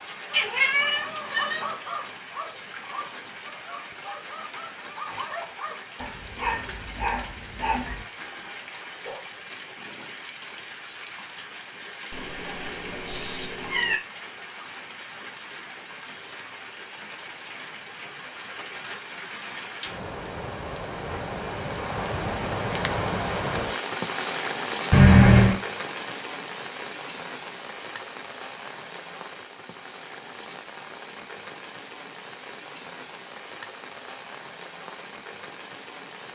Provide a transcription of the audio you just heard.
(no speech)